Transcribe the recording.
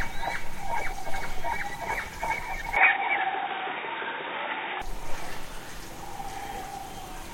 (no speech)